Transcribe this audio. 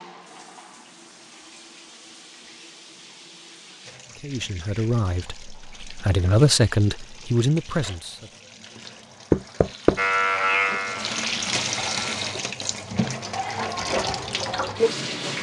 Occasion had arrived, and in another second he was in the presence of...